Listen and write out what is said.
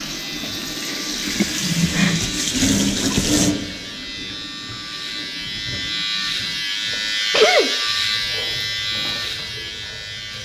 (no speech)